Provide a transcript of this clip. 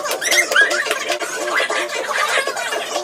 (no speech)